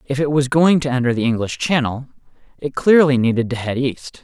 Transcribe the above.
If it was going to enter the English Channel, it clearly needed to head east.